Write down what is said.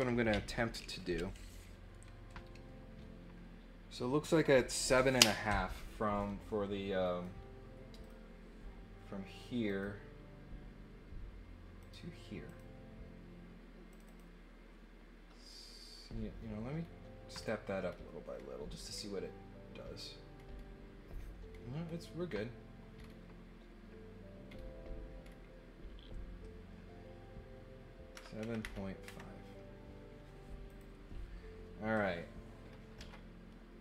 what I'm going to attempt to do. So it looks like it's 7.5 from here to here. So, you know, let me step that up little by little just to see what it does. Well, we're good. $7.5. All right.